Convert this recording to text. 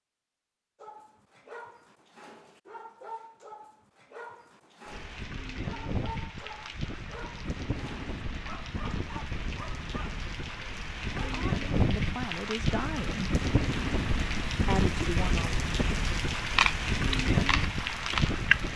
The planet is dying. Added to the one on